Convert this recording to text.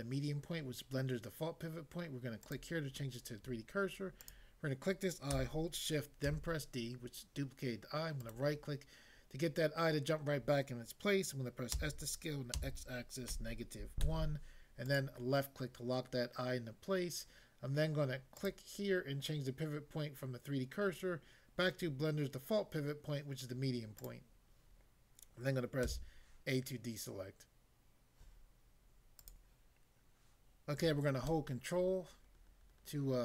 the median point, which is Blender's default pivot point. We're going to click here to change it to 3D cursor. We're going to click this eye, hold shift, then press D, which duplicated the eye. I'm going to right click to get that eye to jump right back in its place. I'm going to press S to scale on the X axis -1, and then left click to lock that eye into place. I'm then going to click here and change the pivot point from the 3D cursor back to Blender's default pivot point, which is the median point. I'm then going to press A to deselect. Okay, we're going to hold Control to